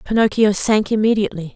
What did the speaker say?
Pinocchio sank immediately.